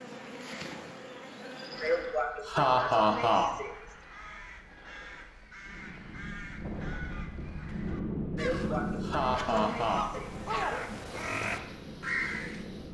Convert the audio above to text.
Ha ha ha. Ha ha ha.